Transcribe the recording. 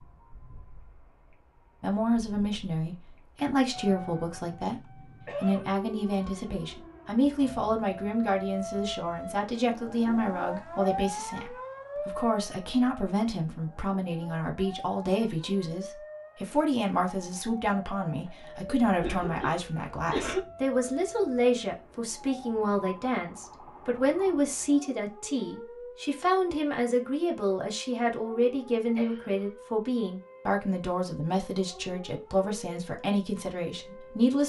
Memoirs of a Missionary. Aunt likes cheerful books like that. In an agony of anticipation, I meekly followed my grim guardians to the shore and sat dejectedly on my rug while they paced the sand. Of course, I cannot prevent him from promenading on our beach all day if he chooses. If 40 Aunt Marthas had swooped down upon me, I could not have torn my eyes from that glass. There was little leisure for speaking while they danced, but when they were seated at tea, she found him as agreeable as she had already given him credit for being. Darken the doors of the Methodist Church at Plover Sands for any consideration. Needless